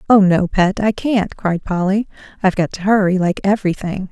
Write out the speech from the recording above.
"Oh no, Pet, I can't," cried Polly. "I've got to hurry like everything."